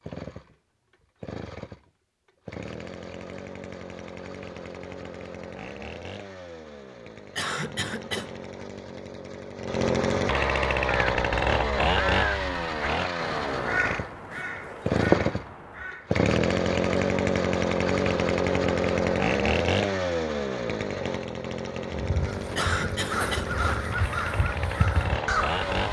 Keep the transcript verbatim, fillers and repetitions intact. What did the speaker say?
(no speech)